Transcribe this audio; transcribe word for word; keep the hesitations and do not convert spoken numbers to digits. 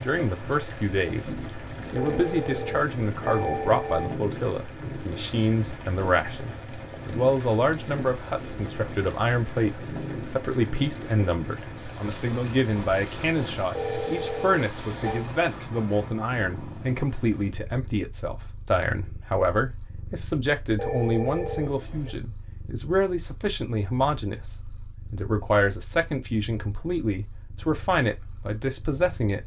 During the first few days, they were busy discharging the cargo brought by the flotilla, the machines and the rations, as well as a large number of huts constructed of iron plates, separately pieced and numbered. On a signal given by a cannon shot, each furnace was to give vent to the molten iron, and completely to empty itself. Iron, however, if subjected to only one single fusion, is rarely sufficiently homogeneous, and it requires a second fusion completely to refine it by dispossessing it